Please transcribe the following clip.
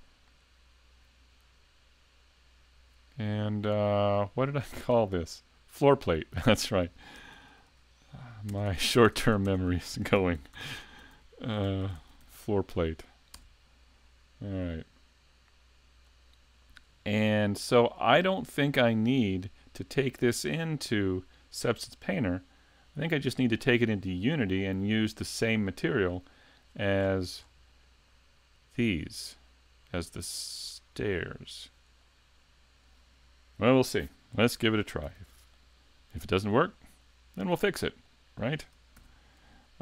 And what did I call this? Floor plate. That's right. My short-term memory is going. Floor plate. All right. And so I don't think I need to take this into Substance Painter. I think I just need to take it into Unity and use the same material as these, as the stairs. Well, we'll see. Let's give it a try. If it doesn't work, then we'll fix it, right?